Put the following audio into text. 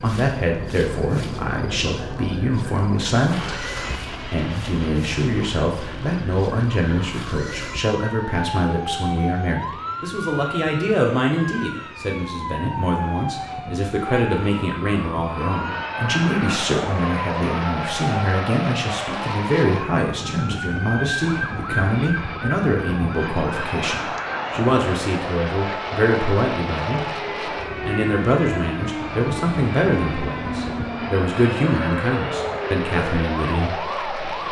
On that head, therefore, I shall be uniformly silent, and you may assure yourself that no ungenerous reproach shall ever pass my lips when we are married. This was a lucky idea of mine indeed, said Mrs. Bennet more than once, as if the credit of making it rain were all her own. And you may be certain when I have the honor of seeing her again, I shall speak in the very highest terms of your modesty, economy, and other amiable qualification. She was received, however, very politely by him, and in their brother's manners there was something better than politeness. There was good humor and kindness. Then Catherine and Lydia